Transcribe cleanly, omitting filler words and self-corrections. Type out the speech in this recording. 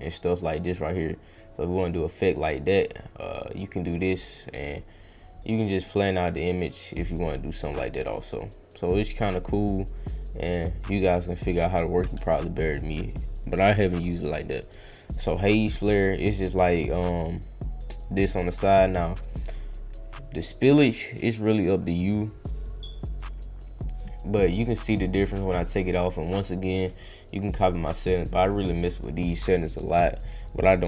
and stuff like this right here. So if you want to do effect like that, you can do this, and you can just flatten out the image if you want to do something like that also. So it's kind of cool, and you guys can figure out how to work it probably better than me, but I haven't used it like that. So haze flare is just like this on the side. Now the spillage is really up to you, but you can see the difference when I take it off. And once again, you can copy my settings, but I really mess with these settings a lot, but I don't